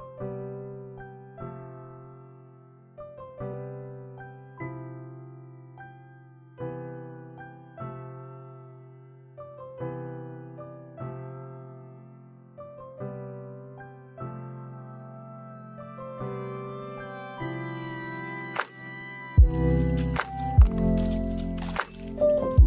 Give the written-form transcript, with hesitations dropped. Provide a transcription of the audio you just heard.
(no speech)